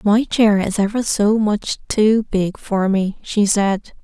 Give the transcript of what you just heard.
"My chair is ever so much too big for me," she said.